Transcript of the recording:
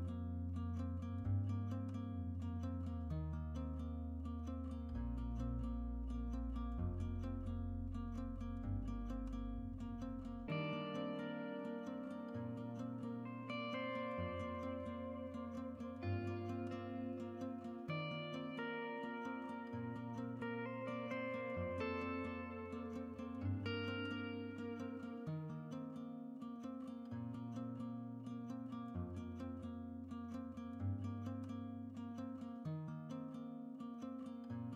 (no speech)